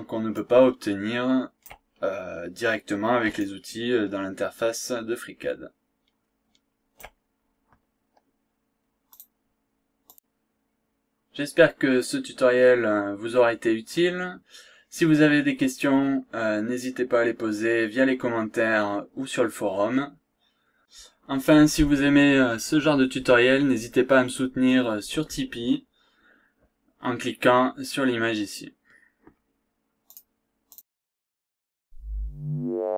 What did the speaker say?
qu'on ne peut pas obtenir directement avec les outils dans l'interface de FreeCAD. J'espère que ce tutoriel vous aura été utile. Si vous avez des questions, n'hésitez pas à les poser via les commentaires ou sur le forum. Enfin, si vous aimez ce genre de tutoriel, n'hésitez pas à me soutenir sur Tipeee en cliquant sur l'image ici.